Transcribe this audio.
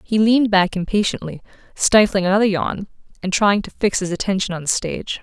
He leaned back impatiently, stifling another yawn, and trying to fix his attention on the stage.